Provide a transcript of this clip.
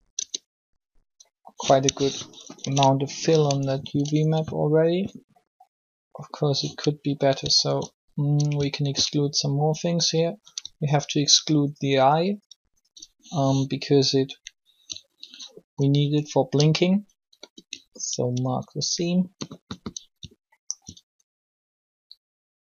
quite a good amount of fill on that UV map already. Of course it could be better, so we can exclude some more things here. We have to exclude the eye because we need it for blinking. So mark the seam.